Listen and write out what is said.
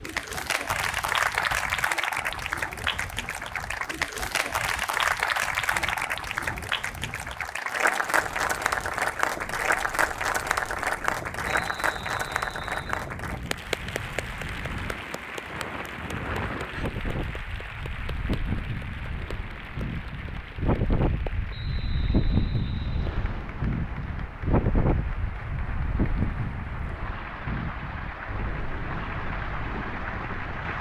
(no speech)